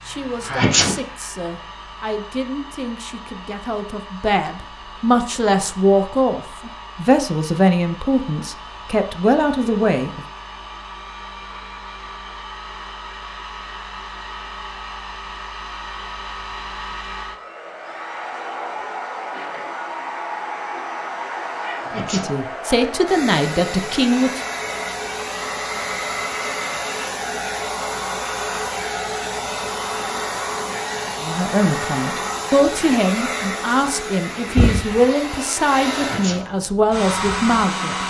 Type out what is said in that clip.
She was that sick, sir. I didn't think she could get out of bed, much less walk off. Vessels of any importance kept well out of the way. Say to the knight that the king would... Her own account. Go to him and ask him if he is willing to side with me as well as with Margaret.